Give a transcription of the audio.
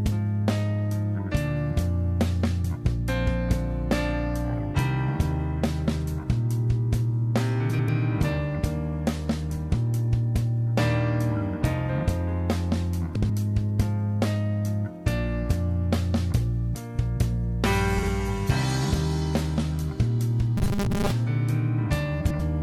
(no speech)